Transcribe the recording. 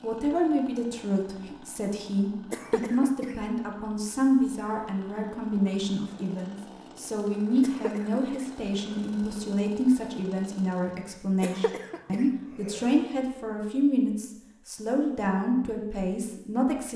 "Whatever may be the truth," said he, "it must depend upon some bizarre and rare combination of events, so we need have no hesitation in postulating such events in our explanation." The train had for a few minutes slowed down to a pace not existing